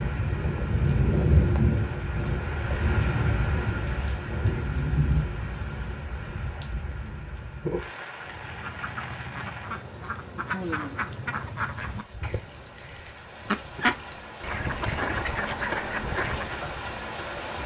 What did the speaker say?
(no speech)